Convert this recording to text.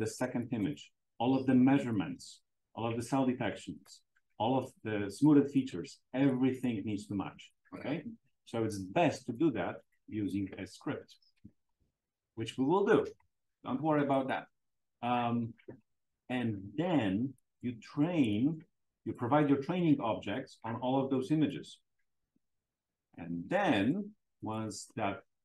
the second image, all of the measurements, all of the cell detections, all of the smoothed features, everything needs to match, okay? So it's best to do that using a script, which we will do. Don't worry about that. And then you provide your training objects on all of those images. And then once that